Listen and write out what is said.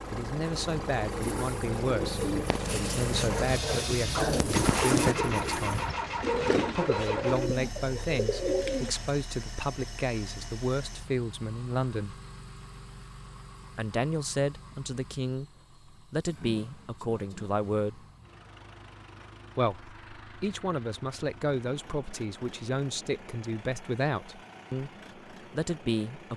But it's never so bad, but it might have been worse. But it's never so bad, but we are confident we'll do better next time. Probably long leg both ends, exposed to the public gaze as the worst fieldsman in London. And Daniel said unto the king, Let it be according to thy word. Well, each one of us must let go those properties which his own stick can do best without. Let it be